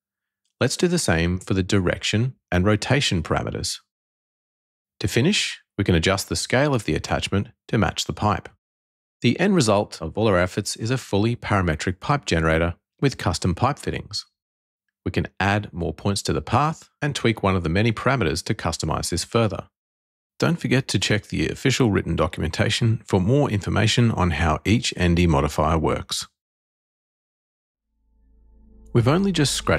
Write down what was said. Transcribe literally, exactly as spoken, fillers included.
Let's do the same for the direction and rotation parameters. To finish, we can adjust the scale of the attachment to match the pipe. The end result of all our efforts is a fully parametric pipe generator with custom pipe fittings. We can add more points to the path and tweak one of the many parameters to customize this further. Don't forget to check the official written documentation for more information on how each N D modifier works. We've only just scratched